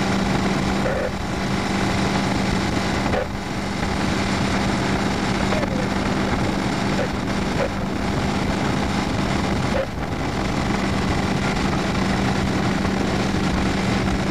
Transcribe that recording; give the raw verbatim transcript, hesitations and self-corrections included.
(no speech)